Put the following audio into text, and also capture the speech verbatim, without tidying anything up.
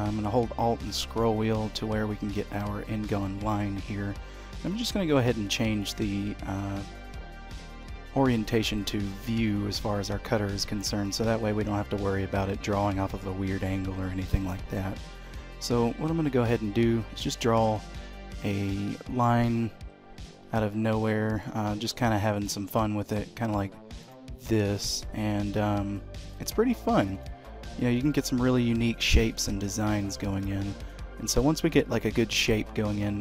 I'm going to hold Alt and scroll wheel to where we can get our ingoing line here. I'm just going to go ahead and change the uh, orientation to view as far as our cutter is concerned, so that way we don't have to worry about it drawing off of a weird angle or anything like that. So what I'm going to go ahead and do is just draw a line out of nowhere, uh, just kind of having some fun with it, kind of like this, and um, it's pretty fun. You know, you can get some really unique shapes and designs going in, and so once we get like a good shape going in,